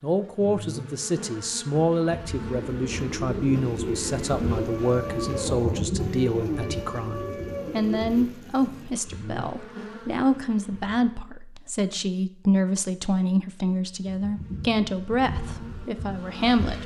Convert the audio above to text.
In all quarters of the city, small elective revolutionary tribunals were set up by the workers and soldiers to deal with petty crime. And then, oh, Mr. Bell, now comes the bad part, said she, nervously twining her fingers together. Can't breath. If I were Hamlet,